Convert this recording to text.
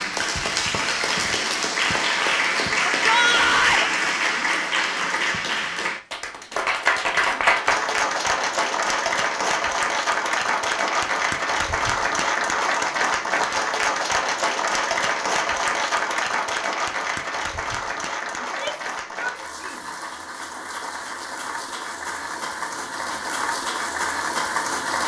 (no speech)